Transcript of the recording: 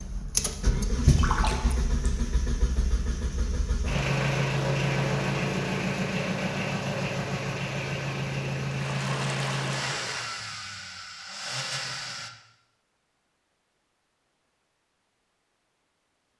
(no speech)